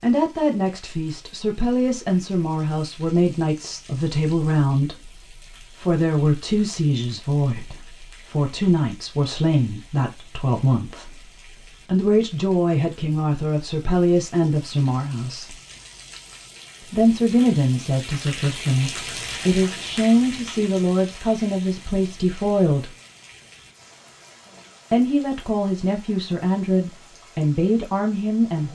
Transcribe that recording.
And at that next feast Sir Pelleas and Sir Marhaus were made knights of the Table Round, for there were 2 sieges void, for 2 knights were slain that 12-month. And great joy had King Arthur of Sir Pelleas and of Sir Marhaus. Then Sir Dinadan said to Sir Tristram, "It is shame to see the lord's cousin of this place defoiled." Then he let call his nephew Sir Andred, and bade arm him and